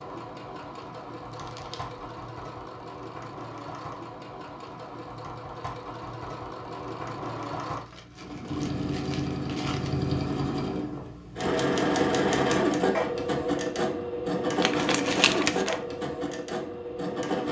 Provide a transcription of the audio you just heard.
(no speech)